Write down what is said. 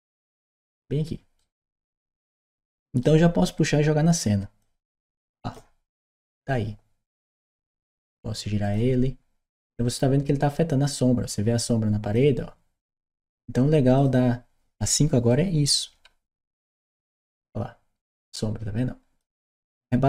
Bem aqui. Então eu já posso puxar e jogar na cena. Tá aí. Posso girar ele. Então você está vendo que ele está afetando a sombra. Você vê a sombra na parede, ó. Então o legal da 5 agora é isso. Olha lá. Sombra, tá vendo?